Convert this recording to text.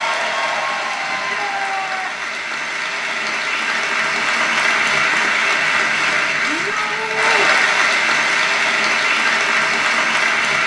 (no speech)